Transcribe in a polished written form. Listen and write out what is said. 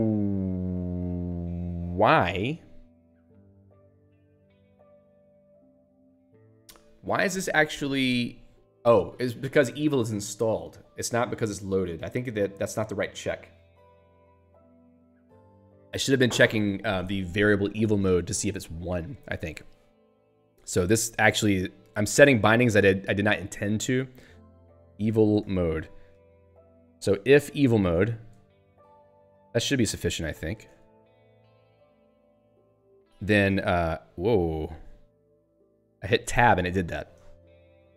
Why? Why is this actually... Oh, it's because evil is installed. It's not because it's loaded. I think that's not the right check. I should have been checking the variable evil mode to see if it's 1, I think. So this actually... I'm setting bindings I did not intend to. Evil mode. So if evil mode, that should be sufficient, I think. Then, whoa. I hit tab and it did that.